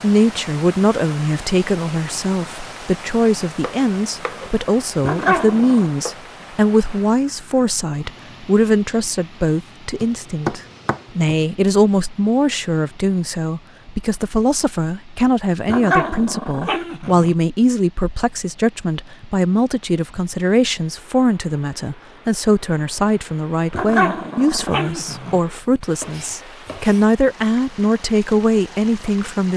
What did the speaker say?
Nature would not only have taken on herself the choice of the ends, but also of the means, and with wise foresight would have entrusted both to instinct. Nay, it is almost more sure of doing so, because the philosopher cannot have any other principle, while he may easily perplex his judgment by a multitude of considerations foreign to the matter, and so turn aside from the right way. Usefulness, or fruitlessness, can neither add nor take away anything from